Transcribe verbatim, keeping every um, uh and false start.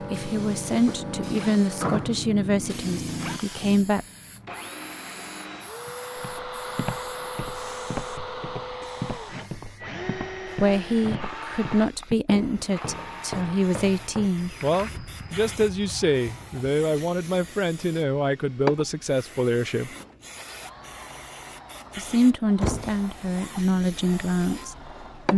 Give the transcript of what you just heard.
If he were sent to even the Scottish universities, he came back. Where he could not be entered till he was eighteen. Well, just as you say, though I wanted my friend to know I could build a successful airship. He seemed to understand her acknowledging glance.